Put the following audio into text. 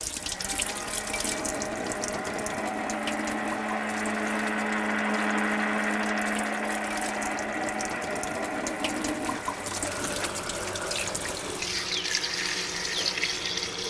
(no speech)